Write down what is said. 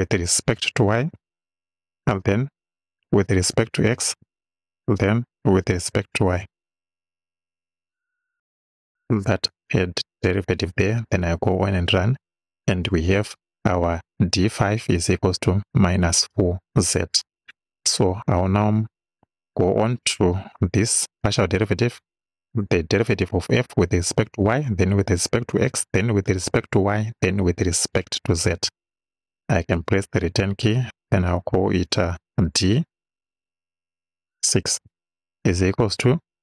with respect to y, and then with respect to x, then with respect to y. That had derivative there, then I go on and run, and we have our d5 is equals to minus 4z. So I'll now go on to this partial derivative, the derivative of f with respect to y, then with respect to x, then with respect to y, then with respect to z. I can press the return key, then I'll call it d6 is equals to